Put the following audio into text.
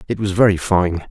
It was very fine.